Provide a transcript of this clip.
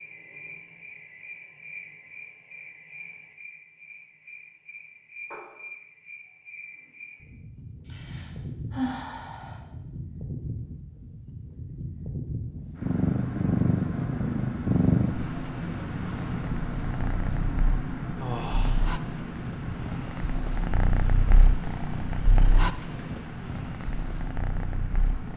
(no speech)